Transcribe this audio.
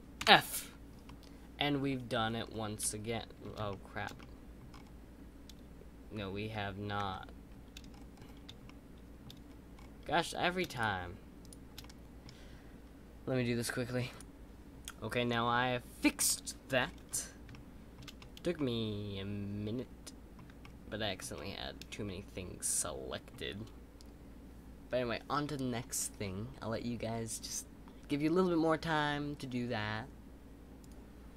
F. And we've done it once again. Oh, crap. No, we have not. Gosh, every time. Let me do this quickly. Okay, now I have fixed that. Took me a minute, but I accidentally had too many things selected. But anyway, on to the next thing. I'll let you guys just give you a little bit more time to do that.